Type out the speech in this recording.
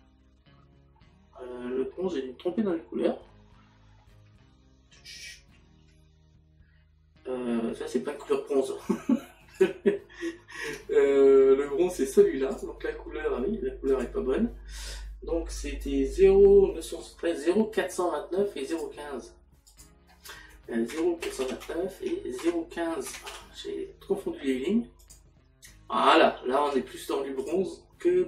Le 11, j'ai trompé dans les couleurs. Ça, c'est pas la couleur bronze. Le bronze, c'est celui-là. Donc la couleur, oui, la couleur est pas bonne. Donc c'était 0,913, 0,429 et 0,15. 0,429 et 0,15. J'ai confondu les lignes. Voilà, là on est plus dans du bronze que